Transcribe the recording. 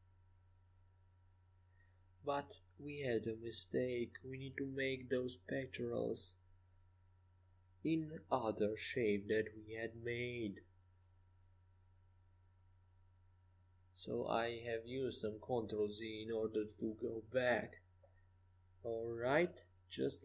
But we had a mistake. We need to make those pectorals in other shape that we had made. So I have used some Ctrl Z in order to go back. Alright, just